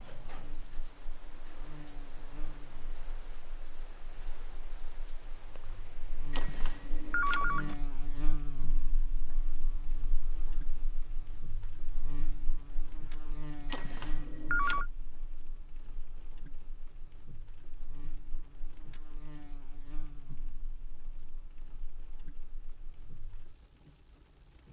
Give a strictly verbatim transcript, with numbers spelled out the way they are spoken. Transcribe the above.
(no speech)